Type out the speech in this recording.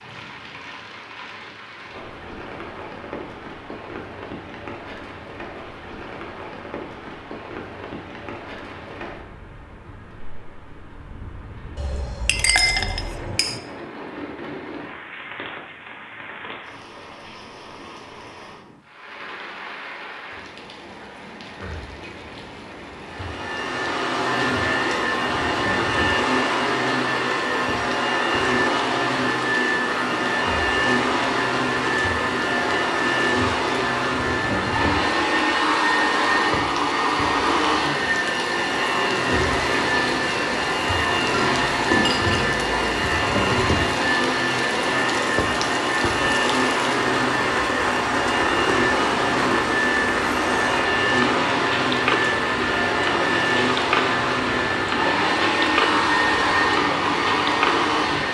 (no speech)